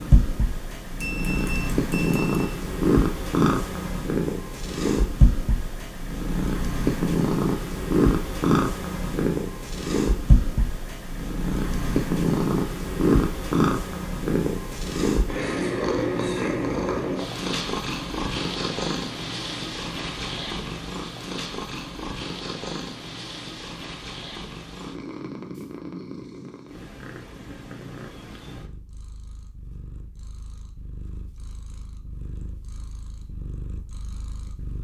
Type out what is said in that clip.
(no speech)